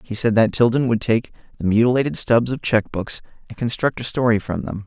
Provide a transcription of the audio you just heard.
He said that Tilden would take the mutilated stubs of checkbooks and construct a story from them.